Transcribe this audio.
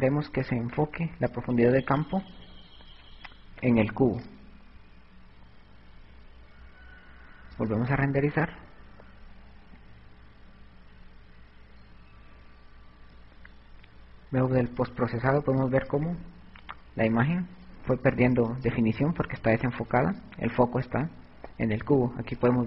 Vemos que se enfoque la profundidad de campo en el cubo. Volvemos a renderizar. Luego del postprocesado podemos ver cómo la imagen fue perdiendo definición porque está desenfocada. El foco está en el cubo. Aquí podemos